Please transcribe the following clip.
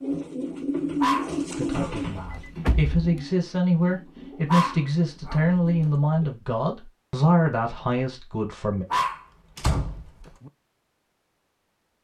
If it exists anywhere, it must exist eternally in the mind of God. Desire that highest good for me.